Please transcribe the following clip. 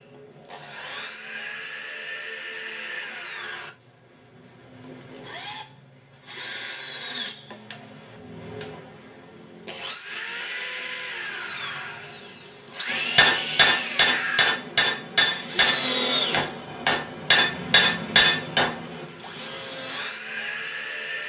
(no speech)